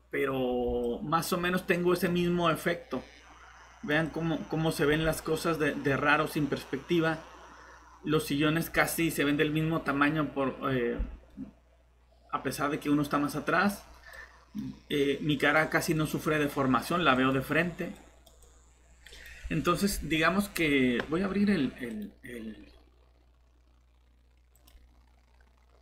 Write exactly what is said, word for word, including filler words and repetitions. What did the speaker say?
pero más o menos tengo ese mismo efecto. Vean cómo, cómo se ven las cosas de, de raro sin perspectiva. Los sillones casi se ven del mismo tamaño por, eh, a pesar de que uno está más atrás. Eh, mi cara casi no sufre deformación, la veo de frente. Entonces digamos que voy a abrir el, el, el